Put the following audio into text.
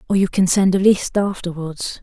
or you can send a list afterwards.